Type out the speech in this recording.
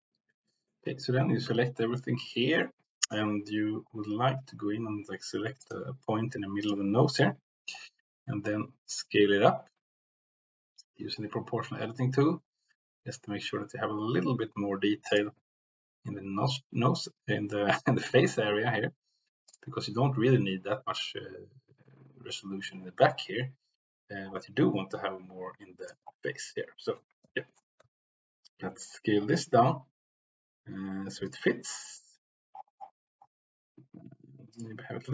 Okay, so then you select everything here, and you would like to go in and like select a point in the middle of the nose here, and then scale it up using the proportional editing tool, just to make sure that you have a little bit more detail in the nose in the face area here, because you don't really need that much resolution in the back here, but you do want to have more in the face here. So yeah, let's scale this down so it fits. Maybe have it